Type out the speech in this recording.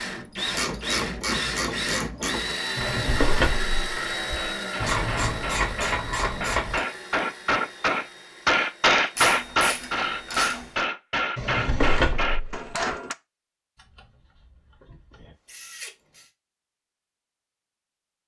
(no speech)